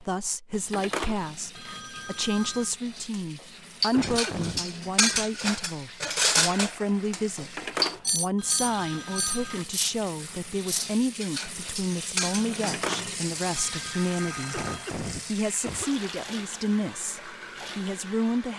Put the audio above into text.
Thus his life passed, a changeless routine, unbroken by one bright interval, one friendly visit, one sign or token to show that there was any link between this lonely wretch and the rest of humanity. He has succeeded at least in this. He has ruined the